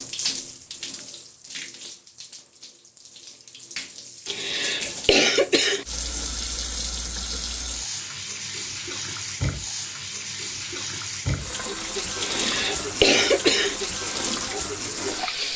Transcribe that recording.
(no speech)